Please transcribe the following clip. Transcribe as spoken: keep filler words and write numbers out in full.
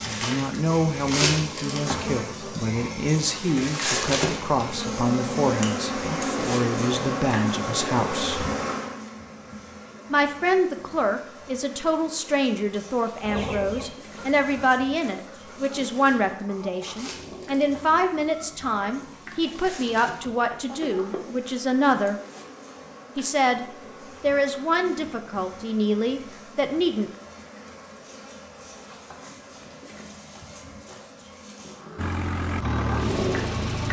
I do not know how many he has killed, but it is he who cut the cross upon their foreheads, for it is the badge of his house." My friend the clerk is a total stranger to Thorpe Ambrose and everybody in it, which is one recommendation, and in five minutes' time he'd put me up to what to do, which is another. He said, "There is one difficulty, Neelie, that needn't